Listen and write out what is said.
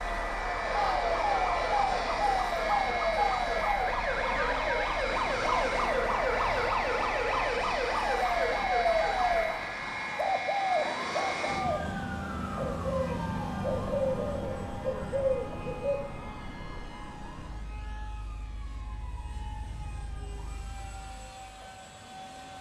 (no speech)